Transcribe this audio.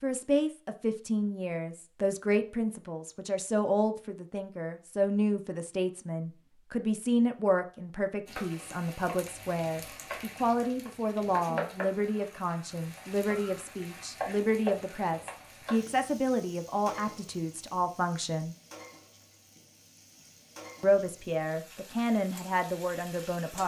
For a space of 15 years, those great principles, which are so old for the thinker, so new for the statesman, could be seen at work in perfect peace on the public square. Equality before the law, liberty of conscience, liberty of speech, liberty of the press, the accessibility of all aptitudes to all function. Robespierre, the cannon had had the word under Bonaparte.